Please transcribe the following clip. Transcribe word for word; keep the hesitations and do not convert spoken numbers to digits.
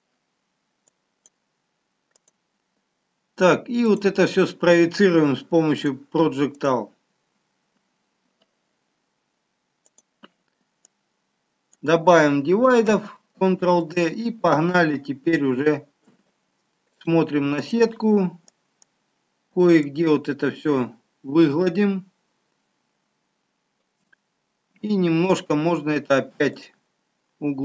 Так, и вот это все спроецируем с помощью Projectile. Добавим дивайдов, контрол дэ, и погнали. Теперь уже смотрим на сетку. Кое-где вот это все выгладим. И немножко можно это опять углубить.